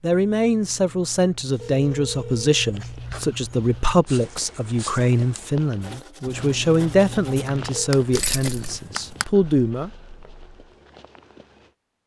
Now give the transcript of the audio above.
There remain several centres of dangerous opposition, such as the republics of Ukraine and Finland, which were showing definitely anti-Soviet tendencies. Polduma,